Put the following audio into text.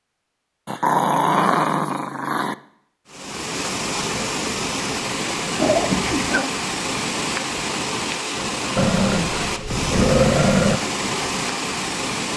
(no speech)